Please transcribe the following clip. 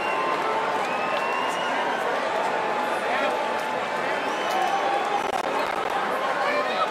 (no speech)